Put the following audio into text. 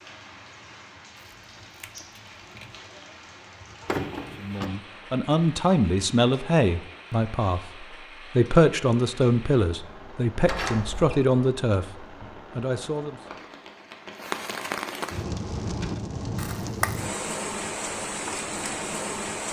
An untimely smell of hay, my path. They perched on the stone pillars, they pecked and strutted on the turf, and I saw them...